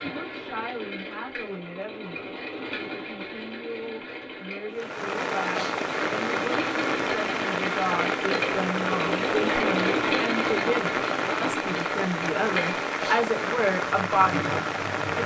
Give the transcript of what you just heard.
work shyly and casually at everyone. It's a continual narrative full of laughs, and the brilliant expression of the dog is done wrong when he, and forget it, must be the friend of the other, as it were a bodyguard.